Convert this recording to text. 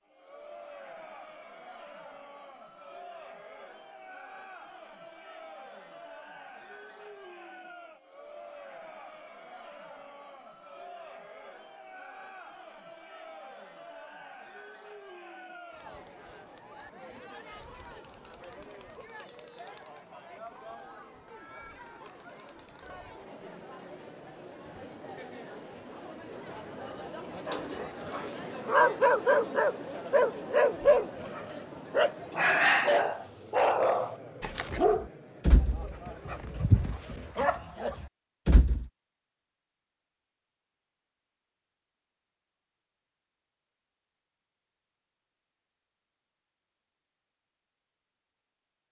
(no speech)